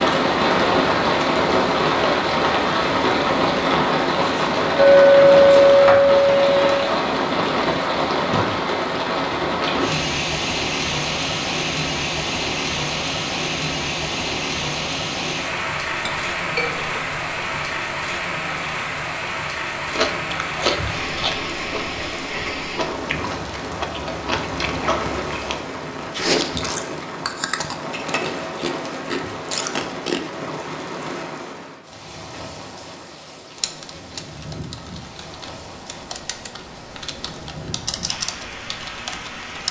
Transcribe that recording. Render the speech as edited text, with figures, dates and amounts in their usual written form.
(no speech)